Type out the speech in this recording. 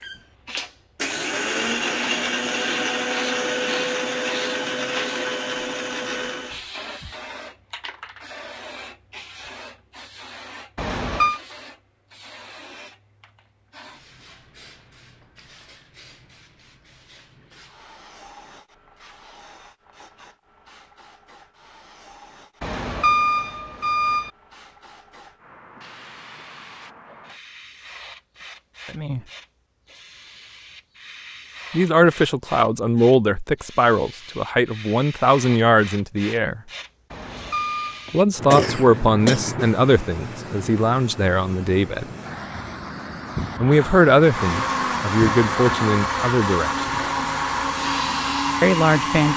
These artificial clouds unrolled their thick spirals to a height of 1,000 yards into the air. Blood's thoughts were upon this and other things as he lounged there on the daybed. And we have heard other things of your good fortune in other directions. Very large fan